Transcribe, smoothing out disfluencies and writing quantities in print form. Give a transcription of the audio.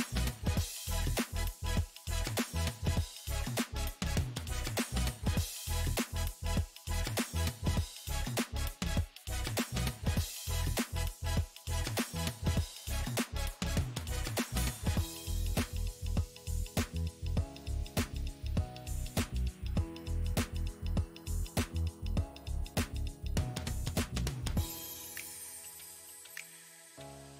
(no speech)